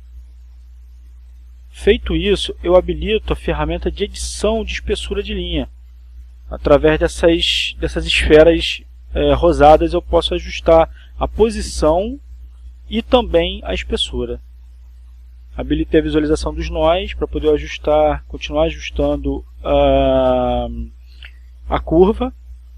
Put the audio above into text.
Feito isso, eu habilito a ferramenta de edição de espessura de linha. Através dessas esferas rosadas eu posso ajustar a posição e também a espessura. Habilitei a visualização dos nós para poder ajustar, continuar ajustando a curva.